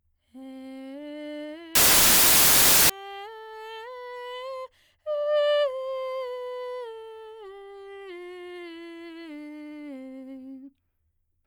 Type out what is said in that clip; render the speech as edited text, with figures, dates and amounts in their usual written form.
(no speech)